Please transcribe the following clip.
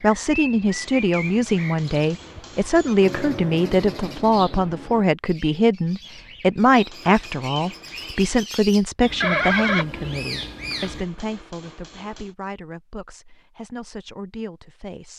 While sitting in his studio musing one day, it suddenly occurred to me that if the flaw upon the forehead could be hidden, it might, after all, be sent for the inspection of the hanging committee. I've been thankful that the happy writer of books has no such ordeal to face.